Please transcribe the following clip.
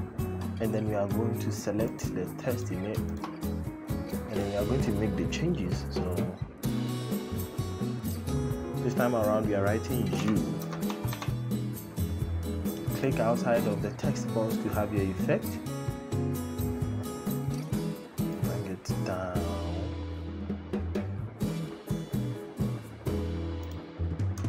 and then we are going to select the text in it, and then we are going to make the changes. So this time around we are writing U. Click outside of the text box to have your effect. Bring it down.